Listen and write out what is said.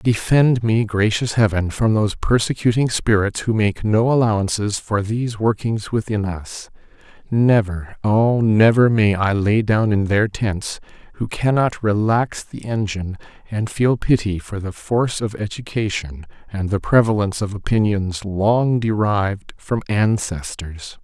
Defend me, gracious Heaven, from those persecuting spirits who make no allowances for these workings within us. Never, oh, never may I lay down in their tents, who cannot relax the engine and feel pity for the force of education and the prevalence of opinions long derived from ancestors.